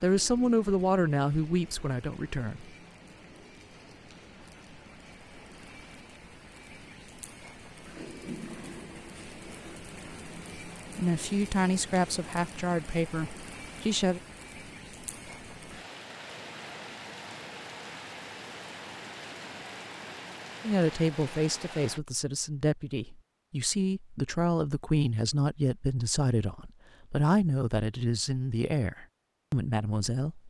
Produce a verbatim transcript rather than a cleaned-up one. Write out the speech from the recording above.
There is someone over the water now who weeps when I don't return. And a few tiny scraps of half-jarred paper. She shoved it. At a table face to face with the citizen deputy. You see, the trial of the Queen has not yet been decided on, but I know that it is in the air. Mademoiselle,